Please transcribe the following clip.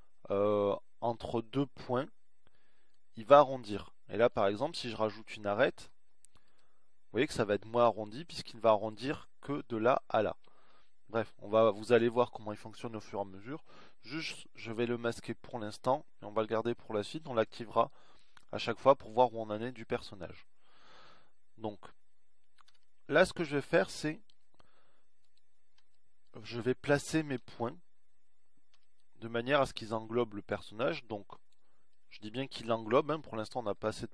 entre 2 points, il va arrondir. Et là par exemple, si je rajoute une arête, vous voyez que ça va être moins arrondi puisqu'il ne va arrondir que de là à là. Bref, vous allez voir comment il fonctionne au fur et à mesure. Juste, je vais le masquer pour l'instant et on va le garder pour la suite. On l'activera à chaque fois pour voir où on en est du personnage. Donc, là ce que je vais faire, c'est je vais placer mes points de manière à ce qu'ils englobent le personnage. Donc, je dis bien qu'il englobe, hein, pour l'instant on n'a pas assez de